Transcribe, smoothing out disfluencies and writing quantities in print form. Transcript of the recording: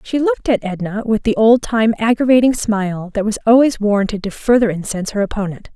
She looked at Edna with the old-time aggravating smile that was always warranted to further incense her opponent.